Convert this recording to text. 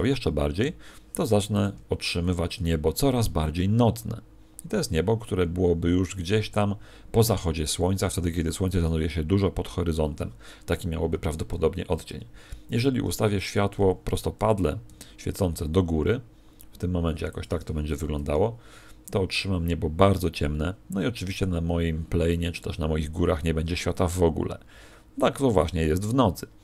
jeszcze bardziej, to zacznę otrzymywać niebo coraz bardziej nocne. I to jest niebo, które byłoby już gdzieś tam po zachodzie słońca, wtedy kiedy słońce znajduje się dużo pod horyzontem. Taki miałoby prawdopodobnie odcień. Jeżeli ustawię światło prostopadle, świecące do góry, w tym momencie jakoś tak to będzie wyglądało, to otrzymam niebo bardzo ciemne, no i oczywiście na moim planie, czy też na moich górach nie będzie światła w ogóle. Tak to właśnie jest w nocy.